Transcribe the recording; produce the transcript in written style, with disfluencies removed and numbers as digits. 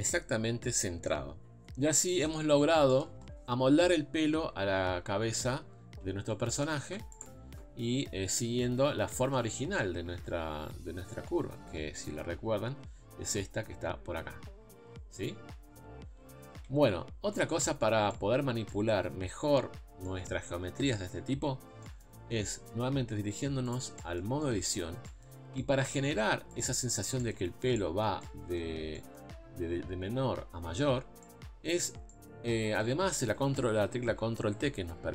exactamente centrado. Y así hemos logrado amoldar el pelo a la cabeza de nuestro personaje y siguiendo la forma original de nuestra curva, que si la recuerdan es esta que está por acá, ¿sí? Bueno, otra cosa para poder manipular mejor nuestras geometrías de este tipo es nuevamente dirigiéndonos al modo edición, y para generar esa sensación de que el pelo va de menor a mayor es además de la tecla Control T, que nos